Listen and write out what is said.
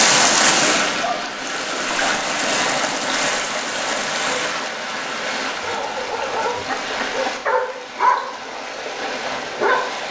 (no speech)